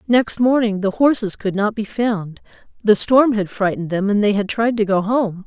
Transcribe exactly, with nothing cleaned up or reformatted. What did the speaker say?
Next morning the horses could not be found. The storm had frightened them, and they had tried to go home.